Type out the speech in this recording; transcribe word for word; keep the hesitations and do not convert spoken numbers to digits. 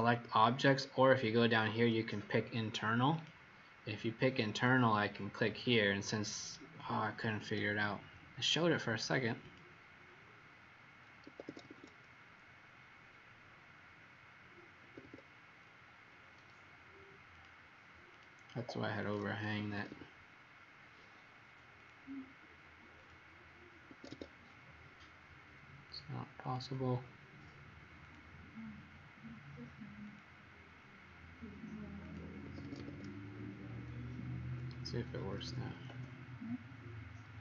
select objects, or if you go down here you can pick internal. If you pick internal, I can click here, and since oh I couldn't figure it out, I showed it for a second. That's why I had overhang that. It's not possible. Let's see if it works now.